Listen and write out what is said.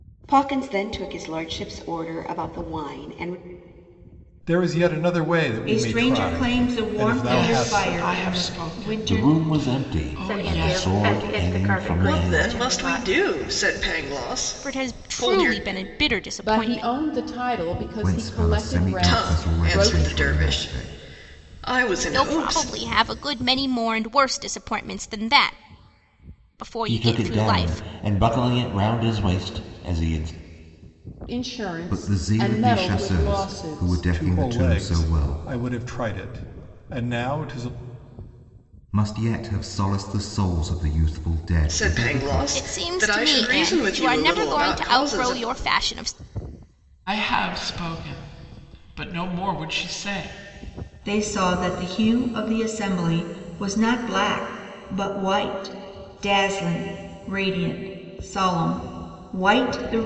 Pawkins then took his lordship's order about the wine, and there is yet another way that we may try. A stranger claims a warmth in your fire. I have spoken. The room was empty. What then must we do? Said Pangloss. For it has truly been a bitter disappointment. But he owned the title because he collected rents. Answered the dervish. I was in hopes. You'll probably have a good many more and worse disappointments than that before you get through life. And buckling it round his waist as he had insurance, but the zeal of these chasseurs who were decking the tomb so well, I would have tried it, and now it is must yet have solaced the souls of the youthful dead. Said Pangloss, it seems that to me, Anne, you are never going to outgrow your fashion of. I have spoken, but no more would she say. They saw that the hue of the assembly was not black, but white, dazzling, radiant, solemn, white the